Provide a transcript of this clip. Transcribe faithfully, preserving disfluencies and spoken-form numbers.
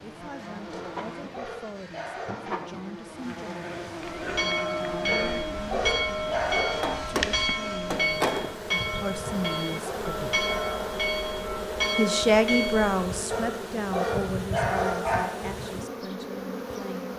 It's like one of the present authorities for jaundice and jaundice. Parson Lee's cooking. His shaggy brows swept down over his eyes like ashes quenching in the flame.